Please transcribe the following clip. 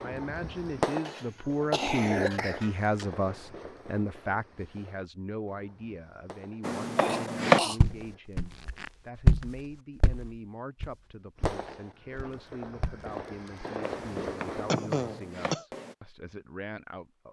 I imagine it is the poor opinion that he has of us, and the fact that he has no idea of any one thing to engage in, that has made the enemy march up to the place and carelessly look about him as he is doing without noticing us. As it ran out